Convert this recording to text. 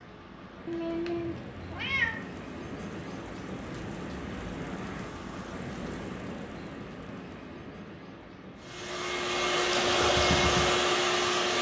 (no speech)